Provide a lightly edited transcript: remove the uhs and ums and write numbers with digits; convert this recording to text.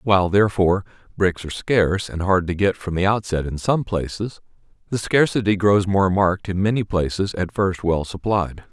While therefore bricks are scarce and hard to get from the outset in some places, the scarcity grows more marked in many places at first well supplied.